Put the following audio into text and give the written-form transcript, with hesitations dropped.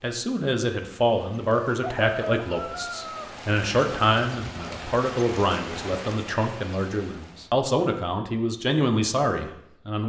As soon as it had fallen, the barkers attacked it like locusts, and in a short time, not a particle of rind was left on the trunk and larger limbs. Al's own account, he was genuinely sorry, and